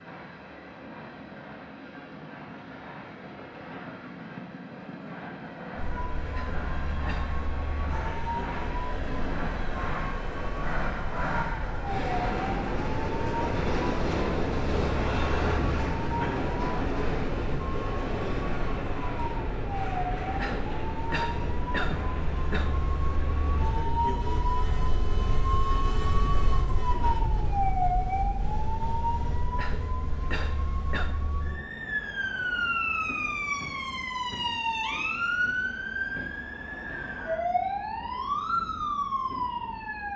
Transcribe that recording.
(no speech)